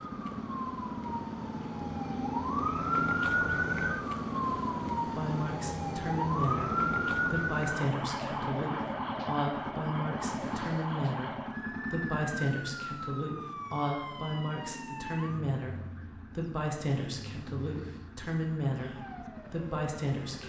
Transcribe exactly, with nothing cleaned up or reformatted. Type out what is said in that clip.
By Mark's determined manner, the bystanders kept aloof. Awed by Mark's determined manner, the bystanders kept aloof. Awed by Mark's determined manner, the bystanders kept aloof. Determined manner, the bystanders kept